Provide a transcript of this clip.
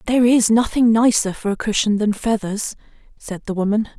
"There is nothing nicer for a cushion than feathers," said the woman.